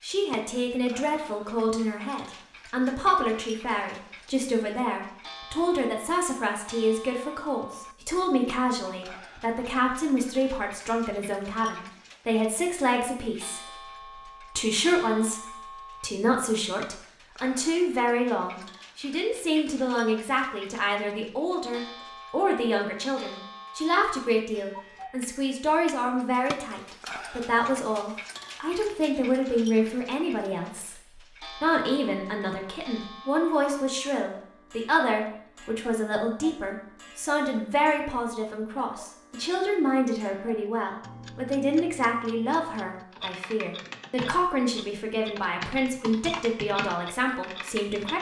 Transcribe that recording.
She had taken a dreadful cold in her head, and the Poplar Tree Fairy, just over there, told her that sassafras tea is good for colds. He told me casually that the captain was 3 parts drunk in his own cabin. They had 6 legs apiece, 2 short ones, 2 not so short, and 2 very long. She didn't seem to belong exactly to either the older or the younger children. She laughed a great deal and squeezed Dory's arm very tight, but that was all. I don't think there would have been room for anybody else. Not even another kitten. One voice was shrill. The other, which was a little deeper, sounded very positive and cross. The children minded her pretty well, but they didn't exactly love her, I fear. That Cochrane should be forgiven by a prince vindictive beyond all example seemed incredible.